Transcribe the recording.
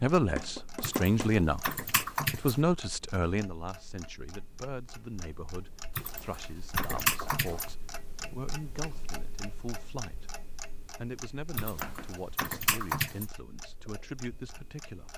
Nevertheless, strangely enough, it was noticed early in the last century that birds of the neighborhood, thrushes, doves, hawks, were engulfed in it in full flight, and it was never known to what mysterious influence to attribute this particular